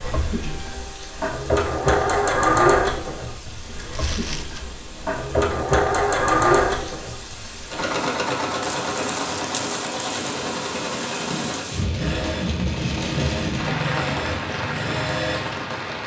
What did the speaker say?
(no speech)